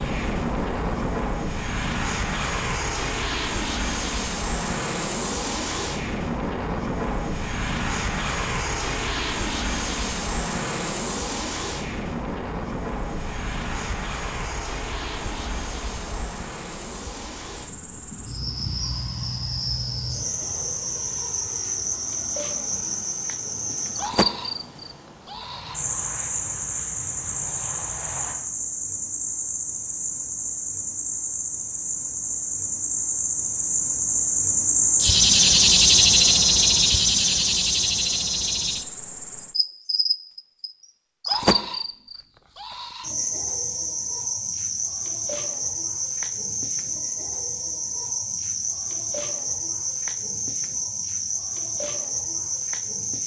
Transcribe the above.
(no speech)